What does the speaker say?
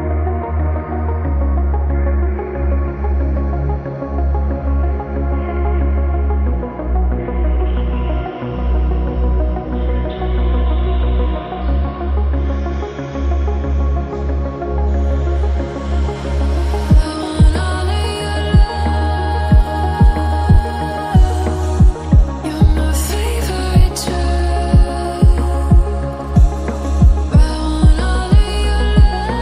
(no speech)